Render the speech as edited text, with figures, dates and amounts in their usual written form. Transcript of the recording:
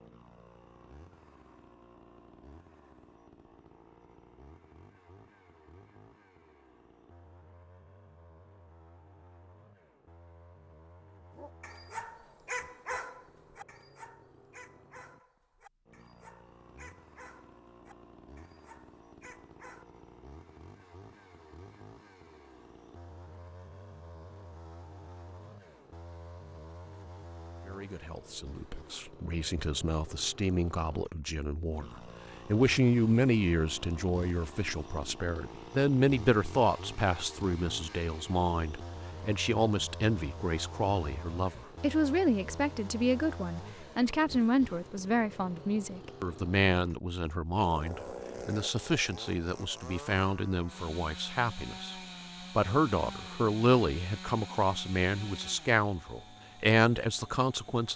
Very good health, said Lupex, raising to his mouth a steaming goblet of gin and water, and wishing you many years to enjoy your official prosperity. Then many bitter thoughts passed through Mrs. Dale's mind, and she almost envied Grace Crawley, her lover. It was really expected to be a good one, and Captain Wentworth was very fond of music. Of the man that was in her mind, and the sufficiency that was to be found in them for a wife's happiness. But her daughter, her Lily, had come across a man who was a scoundrel, and, as the consequence